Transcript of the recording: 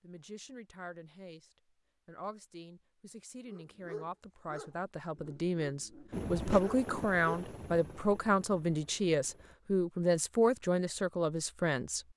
The magician retired in haste, and Augustine, who succeeded in carrying off the prize without the help of the demons, was publicly crowned by the proconsul Vindicius, who from thenceforth joined the circle of his friends.